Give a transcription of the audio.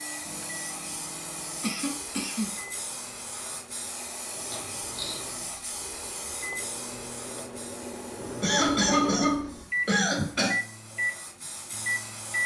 (no speech)